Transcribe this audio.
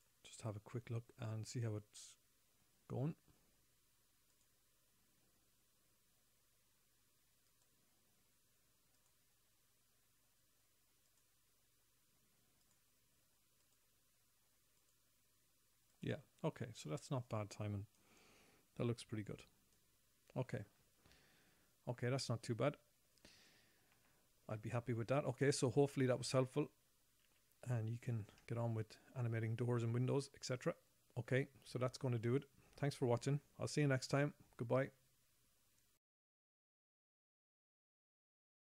just have a quick look and see how it's going. Yeah, okay, so that's not bad timing. That looks pretty good. Okay, that's not too bad. I'd be happy with that. Okay, so hopefully that was helpful and you can get on with animating doors and windows, etc. Okay, so that's going to do it. Thanks for watching. I'll see you next time. Goodbye.